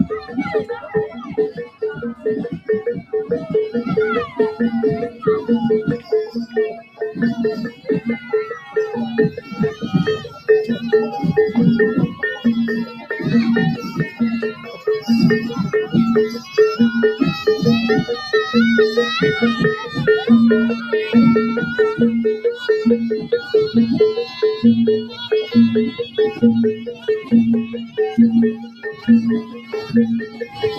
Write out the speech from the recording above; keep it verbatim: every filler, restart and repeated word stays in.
(no speech)